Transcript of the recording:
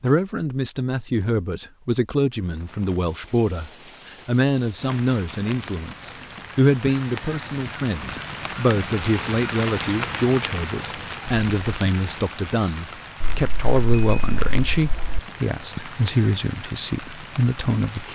The Reverend Mr. Matthew Herbert was a clergyman from the Welsh border, a man of some note and influence, who had been the personal friend both of his late relative George Herbert and of the famous Dr. Donne. "Kept tolerably well under, ain't she?" he asked, as he resumed his seat, in the tone of the